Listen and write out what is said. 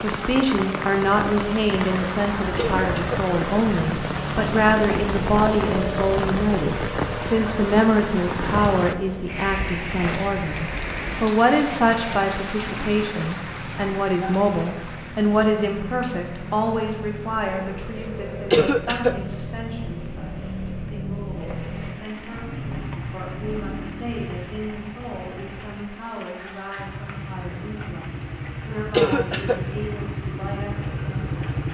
For species are not retained in the sensitive part of the soul only, but rather in the body and soul united, since the memorative power is the act of some organ. For what is such by participation, and what is mobile, and what is imperfect, always require the pre-existence of something essentially such, immovable, and perfect. For we might say that in the soul is some power derived from the higher intellect, whereby it is able to light up the candle,